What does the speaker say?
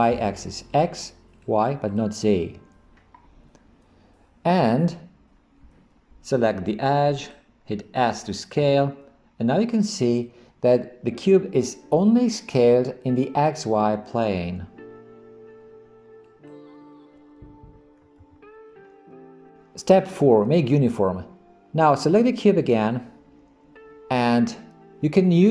y-axis x, y, but not z. And select the edge, hit S to scale, and now you can see that the cube is only scaled in the xy plane. Step 4. Make uniform. Now select the cube again, and you can use